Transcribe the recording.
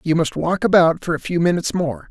You must walk about for a few minutes more.